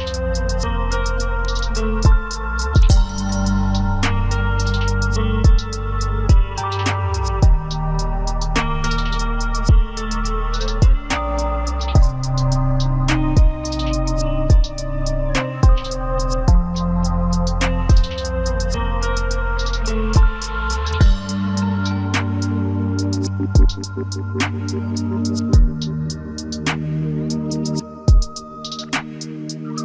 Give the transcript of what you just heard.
(no speech)